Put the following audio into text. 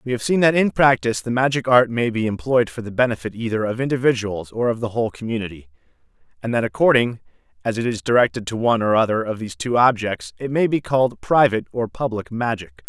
We have seen that in practice, the magic art may be employed for the benefit either of individuals or of the whole community, and that according as it is directed to one or other of these two objects, it may be called private or public magic.